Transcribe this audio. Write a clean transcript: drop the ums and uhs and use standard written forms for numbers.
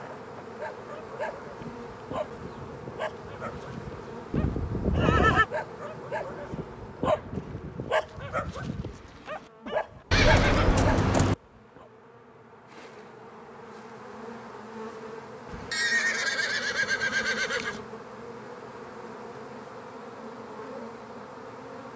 (no speech)